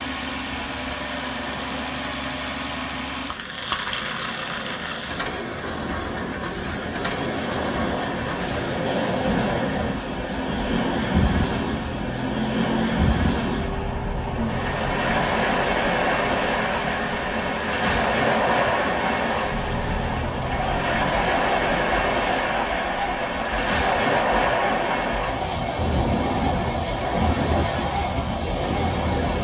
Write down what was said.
(no speech)